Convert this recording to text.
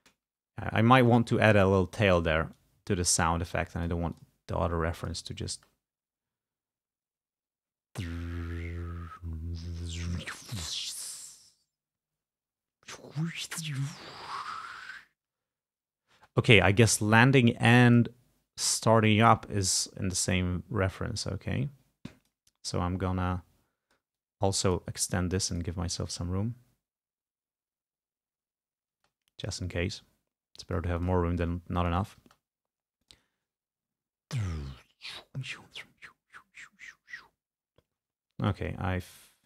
I might want to add a little tail there to the sound effect, and I don't want the auto reference to just... Okay, I guess landing and starting up is in the same reference, okay. So I'm gonna also extend this and give myself some room. Just in case. It's better to have more room than not enough. Okay, I